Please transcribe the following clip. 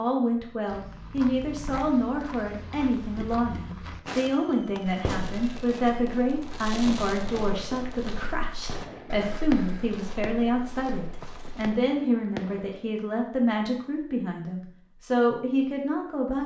All went well. They neither saw nor heard anything alarming. The only thing that happened was that the great iron barred door shut with a crash as soon as he was fairly outside it, and then he remembered that he had left the magic root behind him, so he could not go back.